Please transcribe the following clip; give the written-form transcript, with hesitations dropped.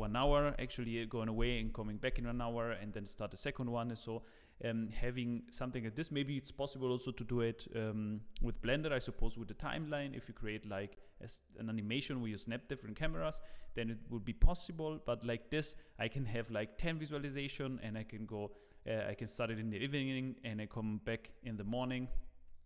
1 hour, actually going away and coming back in 1 hour, and then start the second one. So having something like this, maybe it's possible also to do it with Blender, I suppose, with the timeline. If you create like an animation where you snap different cameras, then it would be possible. But like this, I can have like 10 visualization, and I can go, I can start it in the evening and I come back in the morning